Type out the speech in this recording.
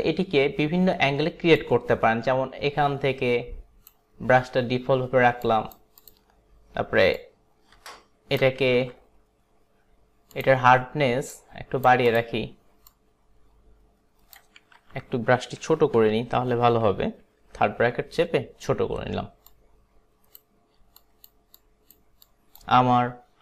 এটিকে বিভিন্ন অ্যাঙ্গেলে ক্রিয়েট করতে পারেন, যেমন এখান থেকে ব্রাশটা ডিফল্ট ভাবে রাখলাম, তারপরে এটার হার্ডনেস একটু বাড়িয়ে রাখি, একটু ব্রাশটি ছোট করে নিই তাহলে ভালো হবে। থার্ড ব্র্যাকেট চেপে ছোট করে নিলাম। আমার